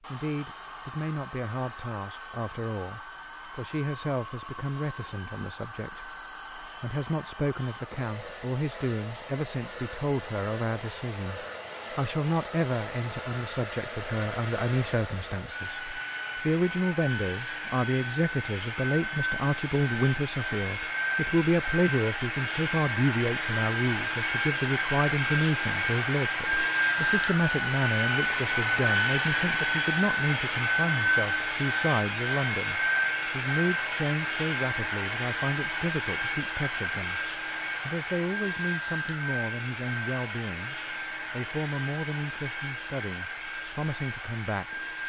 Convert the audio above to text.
Indeed, it may not be a hard task, after all, for she herself has become reticent on the subject, and has not spoken of the Count or his doings ever since we told her of our decision. I shall not ever enter on the subject with her under any circumstances. The original vendors are the executors of the late Mr. Archibald Winter Suffield. It will be a pleasure if we can so far deviate from our rules as to give the required information to his lordship. The systematic manner in which this was done made me think that he did not mean to confine himself to 2 sides of London. His moods change so rapidly that I find it difficult to keep touch of them, and as they always mean something more than his own well-being, they form a more than interesting study, promising to come back